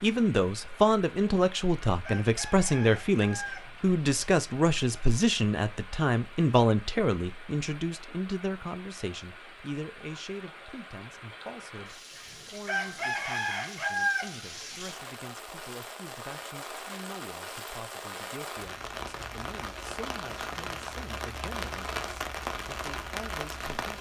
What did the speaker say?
Even those fond of intellectual talk and of expressing their feelings who discussed Russia's position at the time involuntarily introduced into their conversation either a shade of pretense and falsehood or used with condemnation and anger directed against people accused of actions no one could possibly be guilty of. The men so much transcend the general interests that they always forget